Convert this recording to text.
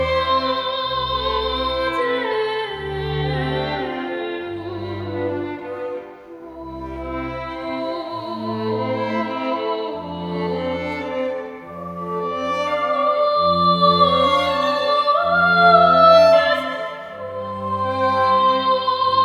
(no speech)